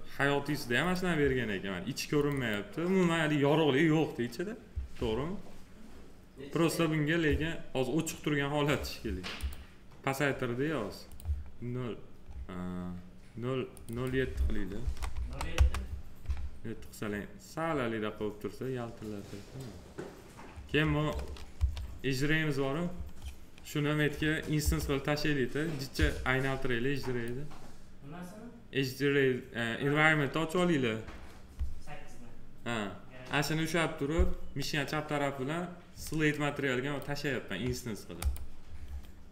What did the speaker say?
Hayotingizda ham ashuna bergan ekan. Ichi ko'rinmayapti. Umuman hali yorug'lik yo'qdi ichida. To'g'rimi? Prosta bunga lekin hozir ochiq turgan holat shekilli. Pasaytirdi hozir. 0.07 qilaydi. 0.7 qilsang, salalida qo'yib tursa yaltillatadi. Keyin bu ijraymiz bormi? Shuni metga instance qilib tashlaylik-da, jicha aylantiraylik ijraydi. Nimasini? Ijray environment ochib olinglar. 8 dan. Ha. Ashuni ushlab turib, mashina chap tarafi bilan slate materialga tashlayapman instance qilib.